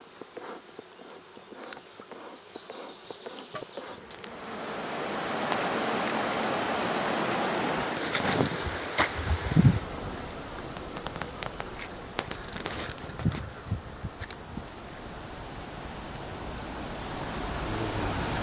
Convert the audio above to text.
(no speech)